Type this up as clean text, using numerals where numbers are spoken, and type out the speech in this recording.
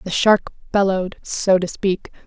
The shark bellowed, so to speak,